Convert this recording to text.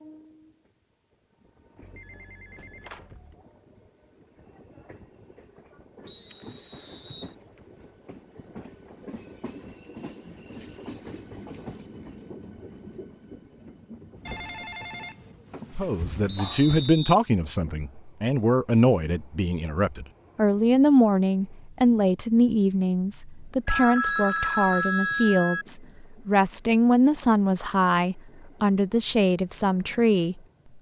Suppose that the two had been talking of something, and were annoyed at being interrupted. Early in the morning and late in the evenings, the parents worked hard in the fields, resting when the sun was high, under the shade of some tree.